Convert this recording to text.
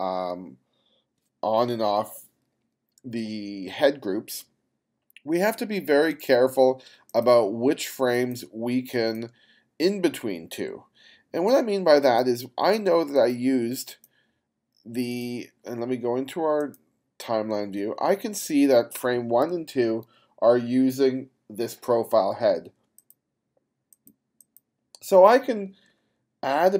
on and off the head groups, we have to be very careful about which frames we can in between two. And what I mean by that is I know that I used and let me go into our timeline view. I can see that frame 1 and 2 are using this profile head. So I can add